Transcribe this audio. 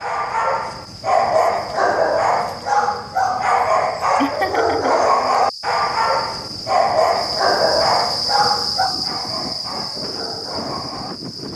(no speech)